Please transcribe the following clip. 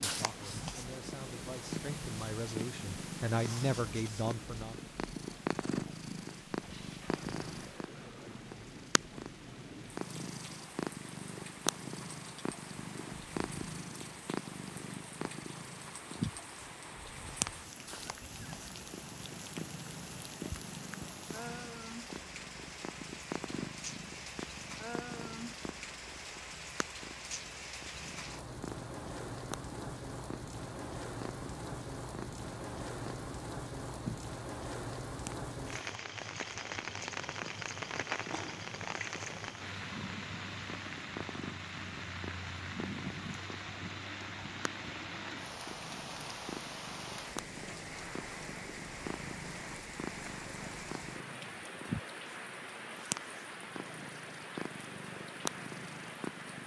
and their sound advice strengthened my resolution, and I never gave none for none.